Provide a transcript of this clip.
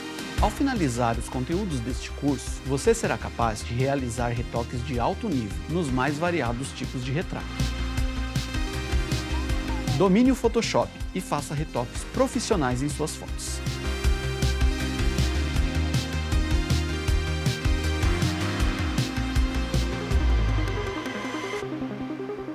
Ao finalizar os conteúdos deste curso, você será capaz de realizar retoques de alto nível nos mais variados tipos de retrato. Domine o Photoshop e faça retoques profissionais em suas fotos.